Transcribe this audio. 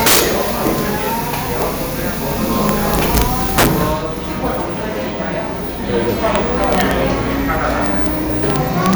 (no speech)